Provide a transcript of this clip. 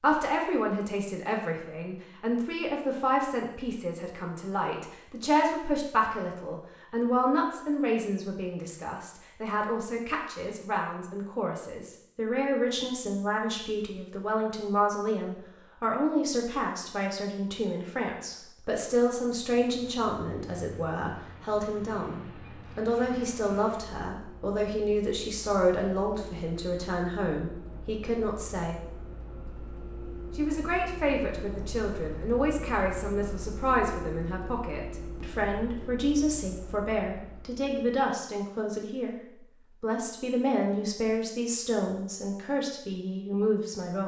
After everyone had tasted everything, and 3 of the 5-cent pieces had come to light, the chairs were pushed back a little, and while nuts and raisins were being discussed, they had also catches, rounds, and choruses. The rare richness and lavish beauty of the Wellington Mausoleum are only surpassed by a certain tomb in France. But still some strange enchantment, as it were, held him dumb. And although he still loved her, although he knew that she sorrowed and longed for him to return home, he could not say. She was a great favourite with the children, and always carried some little surprise for them in her pocket. Friend, for Jesus' sake forbear to take the dust and close it here. Blessed be the man who spares these stones, and cursed be he who moves my bones.